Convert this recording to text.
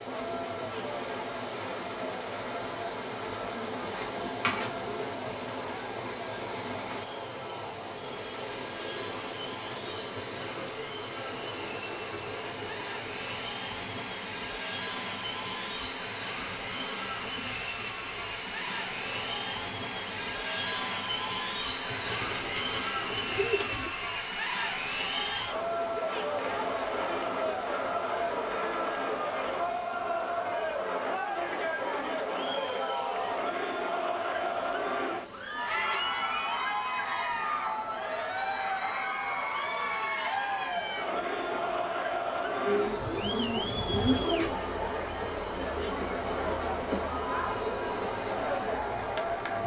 (no speech)